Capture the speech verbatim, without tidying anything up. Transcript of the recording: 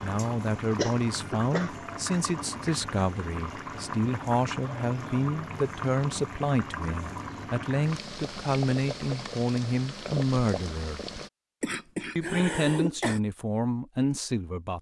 Now that her body is found, since its discovery, still harsher have been the terms applied to him, at length to culminate in calling him a murderer. Superintendent's uniform and silver button.